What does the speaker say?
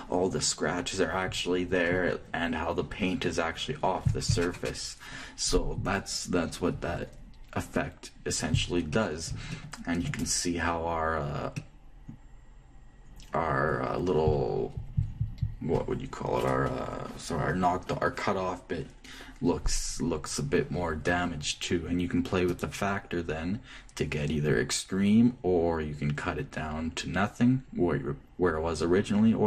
all the scratches are actually there and how the paint is actually off the surface. So that's what that effect essentially does. And you can see how our little, what would you call it, our cutoff bit looks a bit more damaged too. And you can play with the factor then to get either extreme, or you can cut it down to nothing where it was originally, or